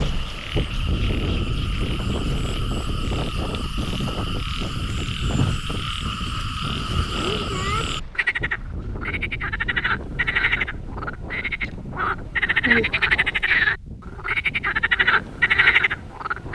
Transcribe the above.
(no speech)